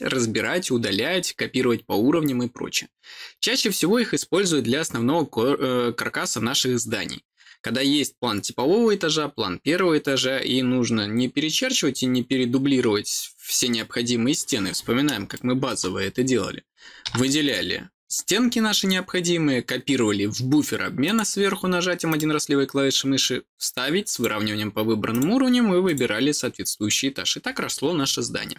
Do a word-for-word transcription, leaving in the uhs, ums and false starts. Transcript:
разбирать, удалять, копировать по уровням и прочее. Чаще всего их используют для основного каркаса наших зданий. Когда есть план типового этажа, план первого этажа, и нужно не перечерчивать и не передублировать все необходимые стены. Вспоминаем, как мы базово это делали. Выделяли стенки наши необходимые, копировали в буфер обмена сверху нажатием один раз левой клавишей мыши, вставить с выравниванием по выбранным уровням и выбирали соответствующий этаж. И так росло наше здание.